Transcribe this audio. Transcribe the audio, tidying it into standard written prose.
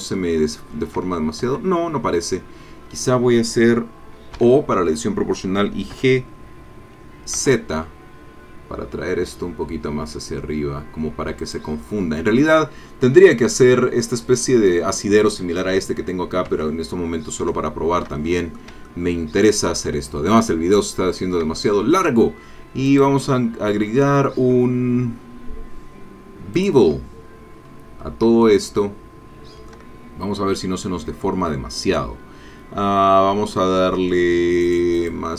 se me deforma demasiado. No parece. Quizá voy a hacer O para la edición proporcional y G, Z para traer esto un poquito más hacia arriba, como para que se confunda. En realidad tendría que hacer esta especie de asidero similar a este que tengo acá, pero en estos momentos solo para probar también me interesa hacer esto. Además el video se está haciendo demasiado largo y vamos a agregar un bevel a todo esto. Vamos a ver si no se nos deforma demasiado. Vamos a darle más